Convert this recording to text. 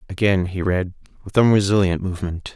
Again he read, with unresilient movement.